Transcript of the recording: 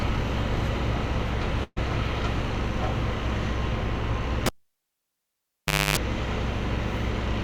(no speech)